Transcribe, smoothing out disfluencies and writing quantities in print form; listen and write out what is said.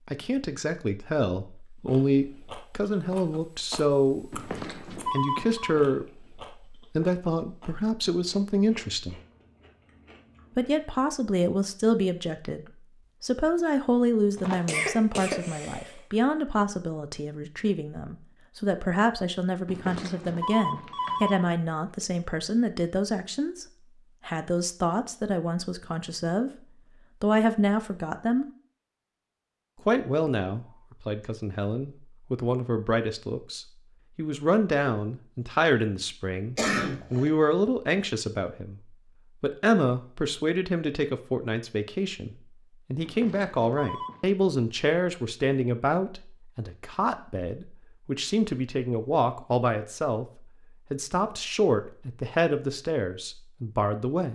I can't exactly tell, only Cousin Helen looked so... and you kissed her, and I thought perhaps it was something interesting. But yet possibly it will still be objected. Suppose I wholly lose the memory of some parts of my life, beyond a possibility of retrieving them, so that perhaps I shall never be conscious of them again. Yet am I not the same person that did those actions? Had those thoughts that I once was conscious of, though I have now forgot them? Quite well now, replied Cousin Helen, with one of her brightest looks. He was run down and tired in the spring, and we were a little anxious about him. But Emma persuaded him to take a fortnight's vacation, and he came back all right. Tables and chairs were standing about, and a cot bed, which seemed to be taking a walk all by itself, had stopped short at the head of the stairs and barred the way.